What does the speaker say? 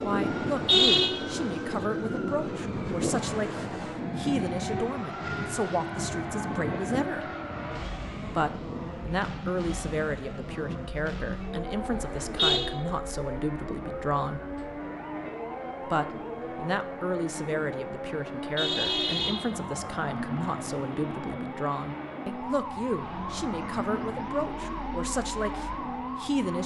Why, look, she may cover it with a brooch, or such like heathenish adornment, and so walk the streets as brave as ever. But in that early severity of the Puritan character, an inference of this kind could not so indubitably be drawn. Look, she may cover it with a brooch, or such like heathenish